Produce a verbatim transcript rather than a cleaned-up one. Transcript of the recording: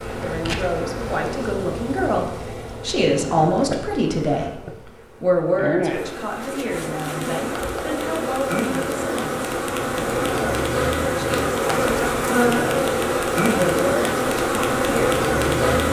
Erin grows quite a good-looking girl. She is almost pretty today, were words which caught her ears now and then, and held both in her